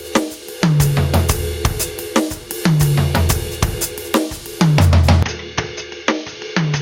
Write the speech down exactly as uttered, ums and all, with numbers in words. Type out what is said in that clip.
(no speech)